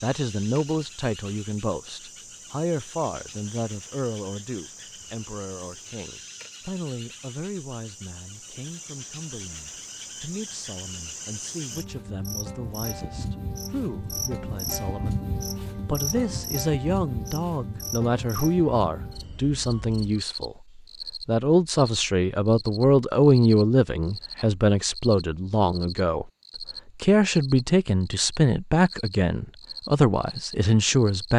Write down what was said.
That is the noblest title you can boast, higher far than that of Earl or Duke, Emperor or King. Finally, a very wise man came from Cumberland to meet Solomon and see which of them was the wisest. "Who?" replied Solomon. "But this is a young dog." No matter who you are, do something useful. That old sophistry about the world owing you a living has been exploded long ago. Care should be taken to spin it back again, otherwise it ensures bad